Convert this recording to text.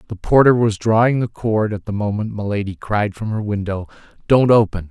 The porter was drawing the cord at the moment Milady cried from her window, "Don't open!